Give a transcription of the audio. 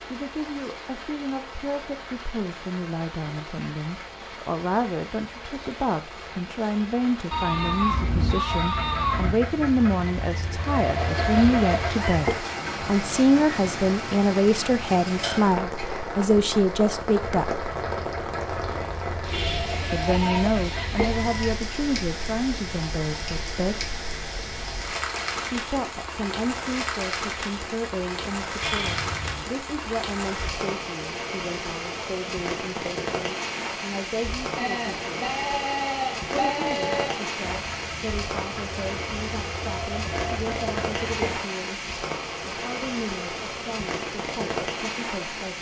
It'll give you a feeling of perfect repose when you lie down upon them. Or rather, don't you toss about and try in vain to find an easy position, and waken in the morning as tired as when you went to bed. On seeing her husband, Anna raised her head and smiled, as though she had just waked up. But then you know, I never had the opportunity of trying to jump over such bed. She thought that some unseen force had come her aid and support her. This is what I meant to say to you, she went on, coldly and faithfully, and I beg you to listen to me. What is it, she said, getting off her face and without stopping, she went down into the basement. A hardly minute of silence and comfort took place by